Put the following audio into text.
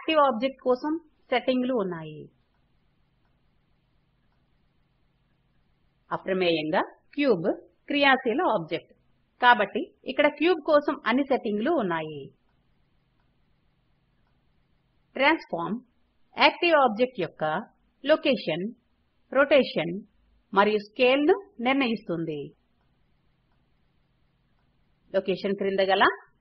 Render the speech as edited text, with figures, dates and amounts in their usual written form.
Active object కోసం సెట్టింగ్లు ఉన్నాయి. అప్రమేయంగా cube క్రియాశీల ఆబ్జెక్ట్ కాబట్టి ఇక్కడ క్యూబ్ కోసం అన్ని సెట్టింగ్లు ఉన్నాయి. ట్రాన్స్ఫార్మ్ యాక్టివ్ ఆబ్జెక్ట్ యొక్క లొకేషన్, రొటేషన్ మరియు స్కేల్ ను నిర్ణయిస్తుంది. లొకేషన్ క్రింద గల